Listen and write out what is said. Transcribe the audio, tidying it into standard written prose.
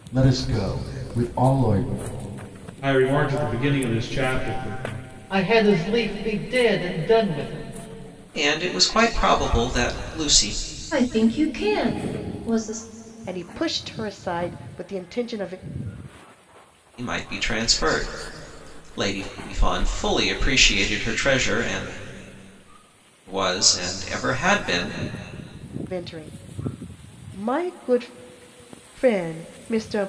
Let us go, with all our... I remarked at the beginning of this chapter. I had as lief be dead and done with it. And it was quite probable that Lucy... I think you can, was this... And he pushed her aside with the intention of it... He might be transferred. Lady Fawn fully appreciated her treasure and was, and ever had been... Venturing. My good friend, Mr.